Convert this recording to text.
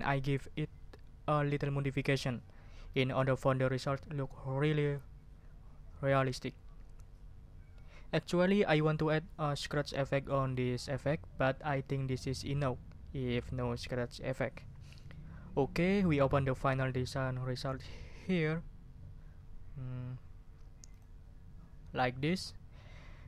I give it a little modification in order for the result look really realistic. Actually, I want to add a scratch effect on this effect, but I think this is enough if no scratch effect. Okay, we open the final design result here, like this.